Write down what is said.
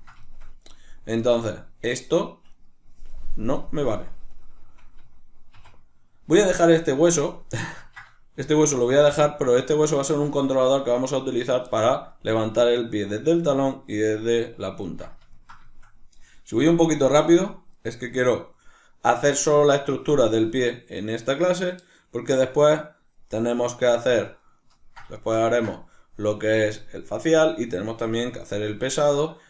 Entonces, esto no me vale. Voy a dejar este hueso. Este hueso lo voy a dejar, pero este hueso va a ser un controlador que vamos a utilizar para levantar el pie desde el talón y desde la punta. Si voy un poquito rápido, es que quiero hacer solo la estructura del pie en esta clase, porque después tenemos que hacer, después haremos lo que es el facial y tenemos también que hacer el pesado